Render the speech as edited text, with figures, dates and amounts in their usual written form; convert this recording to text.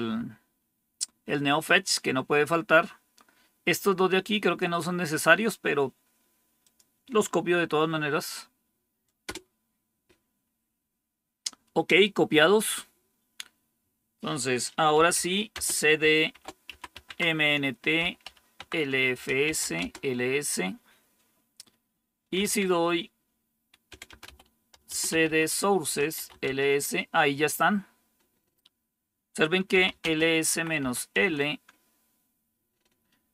Neo Fetch, que no puede faltar. Estos dos de aquí creo que no son necesarios, pero los copio de todas maneras. Ok, copiados. Entonces, ahora sí, cd mnt lfs ls. Y si doy cd sources ls, ahí ya están. Observen que ls-l